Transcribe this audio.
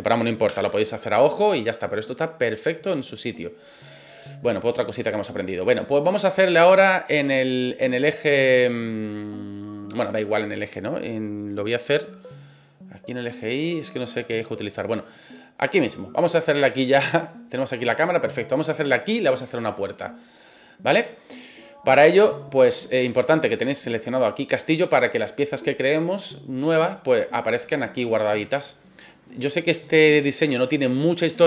Paramos, no importa, lo podéis hacer a ojo y ya está, pero esto está perfecto en su sitio. Bueno, pues otra cosita que hemos aprendido. Bueno, pues vamos a hacerle ahora en el eje... Bueno, da igual en el eje, ¿no? Lo voy a hacer aquí en el eje Y, es que no sé qué eje utilizar. Bueno, aquí mismo, vamos a hacerle aquí ya... Tenemos aquí la cámara, perfecto. Vamos a hacerle aquí y le vamos a hacer una puerta, ¿vale? Para ello, pues importante que tenéis seleccionado aquí castillo para que las piezas que creemos nuevas, pues aparezcan aquí guardaditas. Yo sé que este diseño no tiene mucha historia,